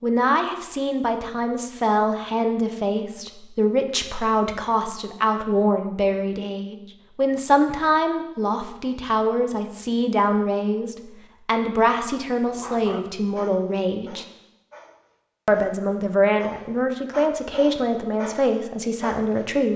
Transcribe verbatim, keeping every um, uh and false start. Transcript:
When I have seen by Time's fell hand effaced The rich proud cost of outworn buried age; When sometime lofty towers I see down razed, And brass eternal slave to mortal rage. Flower beds along the veranda, in order to glance occasionally at the man's face as he sat under a tree